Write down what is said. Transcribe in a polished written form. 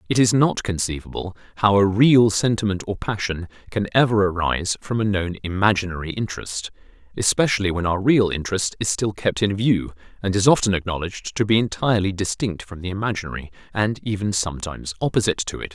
It is not conceivable how a real sentiment or passion can ever arise from a known imaginary interest, especially when our real interest is still kept in view and is often acknowledged to be entirely distinct from the imaginary and even sometimes opposite to it.